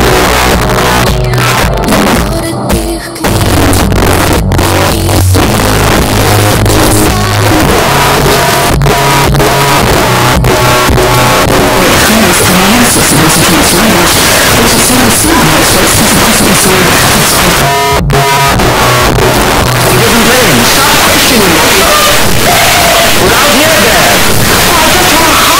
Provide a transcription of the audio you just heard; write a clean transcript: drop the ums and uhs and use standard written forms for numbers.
Without here,